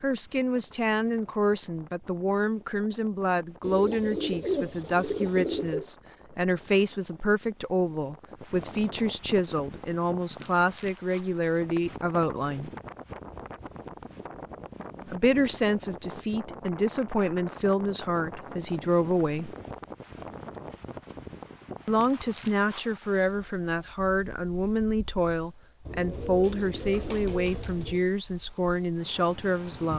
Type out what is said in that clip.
Her skin was tanned and coarsened, but the warm, crimson blood glowed in her cheeks with a dusky richness, and her face was a perfect oval, with features chiseled in almost classic regularity of outline. A bitter sense of defeat and disappointment filled his heart as he drove away. He longed to snatch her forever from that hard, unwomanly toil, and fold her safely away from jeers and scorn in the shelter of his love.